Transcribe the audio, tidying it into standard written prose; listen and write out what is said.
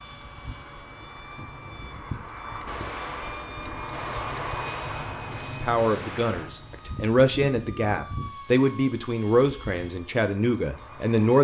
Power of the gunners and rush in at the gap. They would be between Rosecrans and Chattanooga and the northern